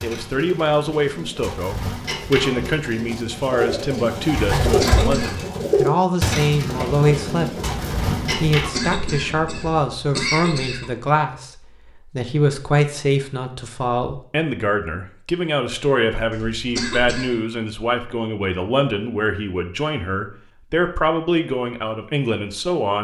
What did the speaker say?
It is 30 miles away from Stokoe, which in the country means as far as Timbuktu does to us in London. But all the same, although he slipped, he had stuck his sharp claws so firmly to the glass that he was quite safe not to fall. And the gardener, giving out a story of having received bad news and his wife going away to London where he would join her, they're probably going out of England and so on,